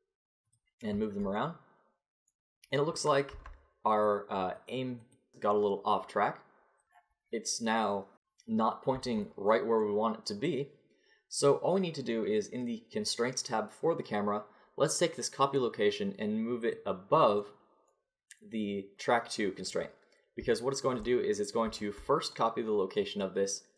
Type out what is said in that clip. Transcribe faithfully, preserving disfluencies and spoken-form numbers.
and move them around. And it looks like our uh, aim got a little off track. It's now not pointing right where we want it to be. So all we need to do is, in the Constraints tab for the camera, let's take this copy location and move it above the track two constraint. Because what it's going to do is it's going to first copy the location of this